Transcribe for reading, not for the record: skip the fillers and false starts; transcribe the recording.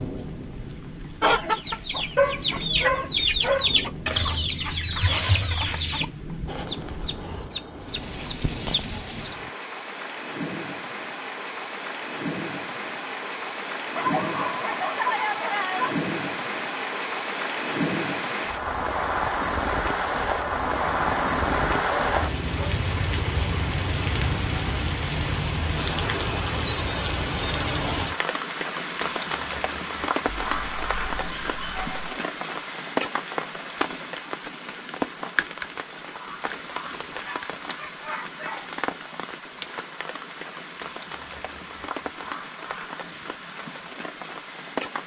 (no speech)